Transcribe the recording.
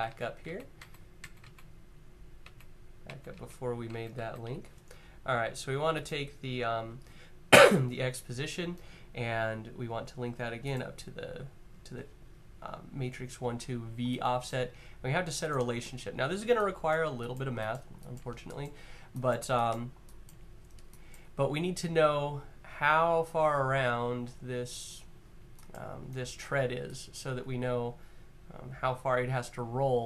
back up here. Back up before we made that link. Alright, so we want to take the the X position, and we want to link that again up to the matrix 1,2 V offset. And we have to set a relationship. Now this is going to require a little bit of math, unfortunately, but we need to know how far around this this tread is, so that we know how far it has to roll